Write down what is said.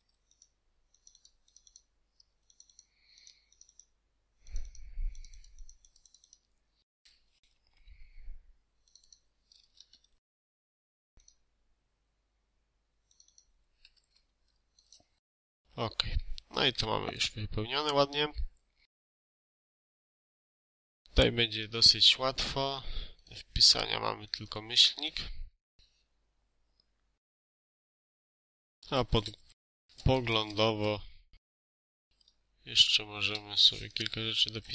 Ok, no i to mamy już wypełnione ładnie. Tutaj będzie dosyć łatwo. Do wpisania mamy tylko myślnik. A poglądowo jeszcze możemy sobie kilka rzeczy dopisać.